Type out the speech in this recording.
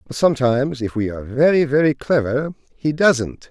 Sometimes, if we are very, very clever, he doesn't.